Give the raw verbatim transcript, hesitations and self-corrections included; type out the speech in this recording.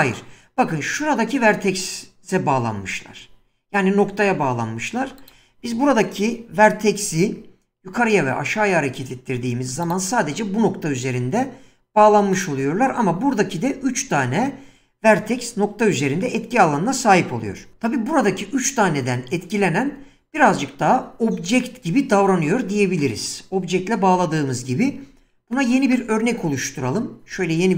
Hayır. Bakın şuradaki vertekse bağlanmışlar. Yani noktaya bağlanmışlar. Biz buradaki verteksi yukarıya ve aşağıya hareket ettirdiğimiz zaman sadece bu nokta üzerinde bağlanmış oluyorlar. Ama buradaki de üç tane verteks nokta üzerinde etki alanına sahip oluyor. Tabi buradaki üç taneden etkilenen birazcık daha object gibi davranıyor diyebiliriz. Object'le bağladığımız gibi. Buna yeni bir örnek oluşturalım. Şöyle yeni